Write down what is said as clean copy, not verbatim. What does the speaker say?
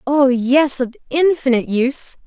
Oh yes, of infinite use.